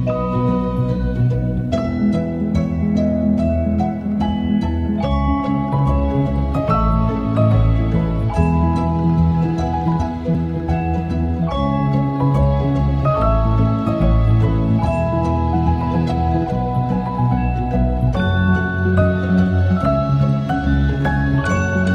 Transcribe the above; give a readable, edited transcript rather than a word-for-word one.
(no speech)